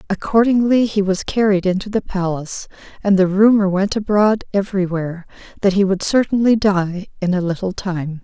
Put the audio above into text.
Accordingly, he was carried into the palace, and the rumor went abroad everywhere that he would certainly die in a little time.